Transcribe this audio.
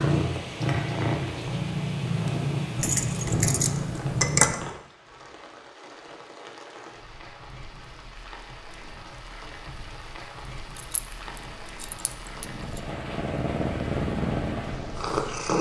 (no speech)